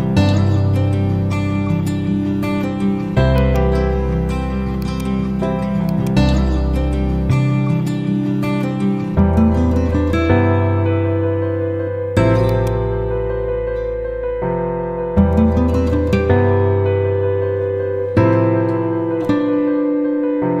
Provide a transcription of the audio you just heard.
(no speech)